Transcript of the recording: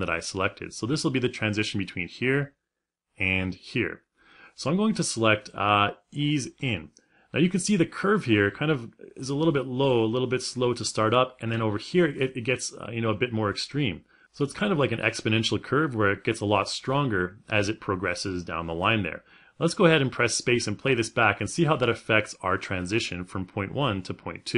that I selected. So this will be the transition between here and here. So I'm going to select ease in. Now you can see the curve here kind of is a little bit low, a little bit slow to start up, and then over here it gets a bit more extreme. So it's kind of like an exponential curve where it gets a lot stronger as it progresses down the line there. Let's go ahead and press space and play this back and see how that affects our transition from point 1 to point 2.